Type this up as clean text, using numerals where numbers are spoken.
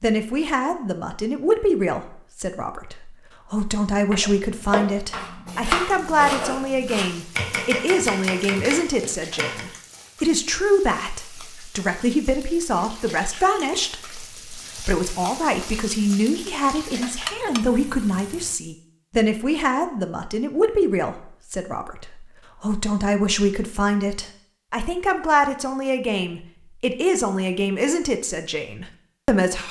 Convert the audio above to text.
Then if we had the mutton, it would be real, said Robert. Oh, don't I wish we could find it. I think I'm glad it's only a game. It is only a game, isn't it, said Jane. It is true that. Directly he bit a piece off, the rest vanished. But it was all right because he knew he had it in his hand, though he could neither see. Then if we had the mutton, it would be real, said Robert. Oh, don't I wish we could find it. I think I'm glad it's only a game. It is only a game, isn't it, said Jane. As